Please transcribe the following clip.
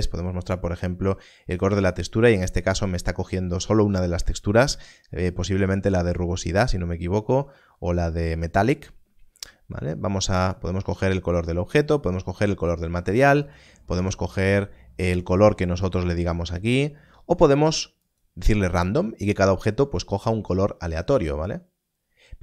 podemos mostrar, por ejemplo, el color de la textura y en este caso me está cogiendo solo una de las texturas, posiblemente la de rugosidad, si no me equivoco, o la de metallic. ¿Vale? Podemos coger el color del objeto, podemos coger el color del material, podemos coger el color que nosotros le digamos aquí, o podemos decirle random y que cada objeto pues coja un color aleatorio, ¿vale?